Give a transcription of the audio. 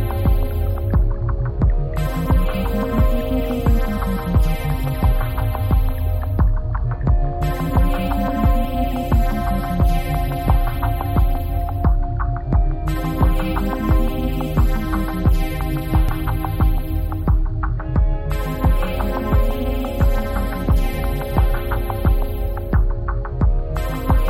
(no speech)